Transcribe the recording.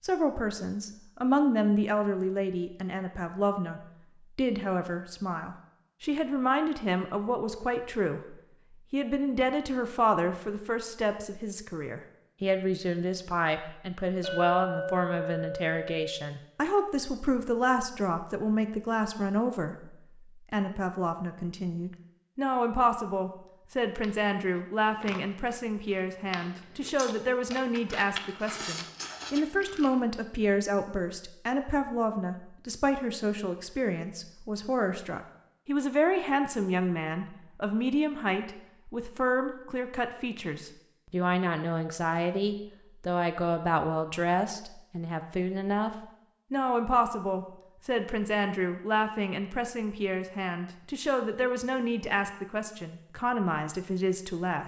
Several persons, among them the elderly lady and Anna Pávlovna, did, however, smile. She had reminded him of what was quite true: he had been indebted to her father for the first steps of his career. He had resumed his pipe and put his well in the form of an interrogation. "I hope this will prove the last drop that will make the glass run over," Anna Pávlovna continued. "No, impossible," said Prince Andrew, laughing and pressing Pierre's hand to show that there was no need to ask the question. In the first moment of Pierre's outburst Anna Pávlovna, despite her social experience, was horror-struck. He was a very handsome young man, of medium height, with firm, clear-cut features. "Do I not know anxiety, though I go about well dressed and have food enough?" "No, impossible," said Prince Andrew, laughing and pressing Pierre's hand to show that there was no need to ask the question. "Economized if it is to last."